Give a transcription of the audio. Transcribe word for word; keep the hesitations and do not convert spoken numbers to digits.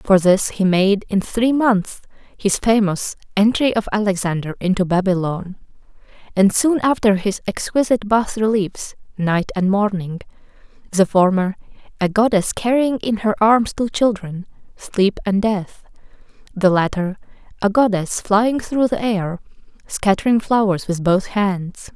For this he made in three months his famous Entry of Alexander into Babylon. And soon after his exquisite bas-reliefs, Night and Morning, the former a goddess carrying in her arms two children, Sleep and Death, the latter a goddess flying through the air, scattering flowers with both hands.